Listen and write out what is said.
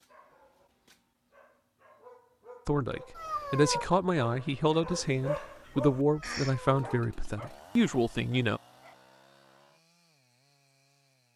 Thorndyke, and as he caught my eye, he held out his hand with a warmth that I found very pathetic. Usual thing, you know.